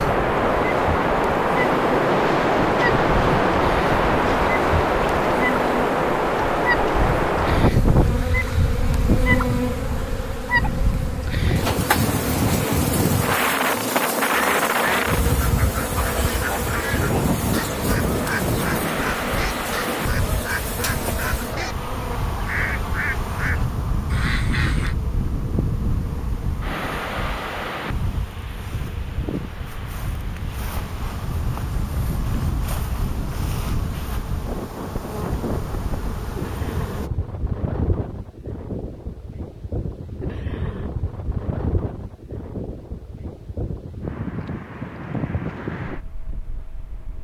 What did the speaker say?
(no speech)